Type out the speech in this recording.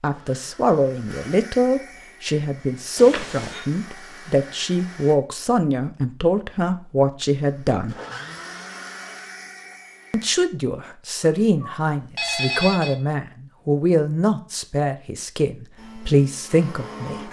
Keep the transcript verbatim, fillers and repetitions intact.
After swallowing a little, she had been so frightened that she woke Sonia and told her what she had done. Should your Serene Highness require a man who will not spare his skin, please think of me.